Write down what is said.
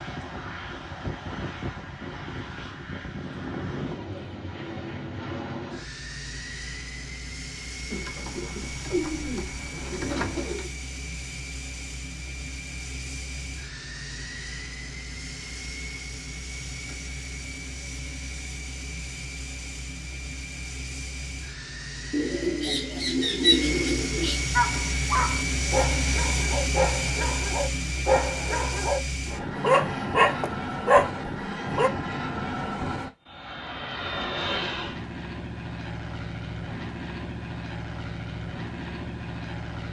(no speech)